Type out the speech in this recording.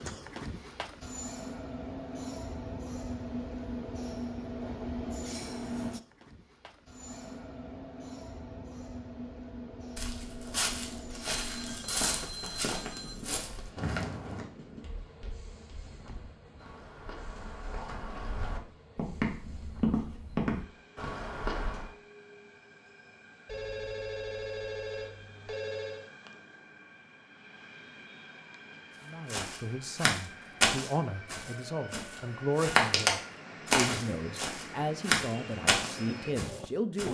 For his Son, to honour, exalt, and glorify him. Please knows, as he saw that I deceived him, she'll do